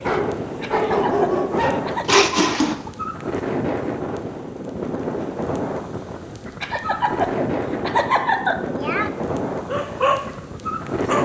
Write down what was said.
(no speech)